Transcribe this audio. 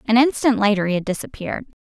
An instant later, he had disappeared.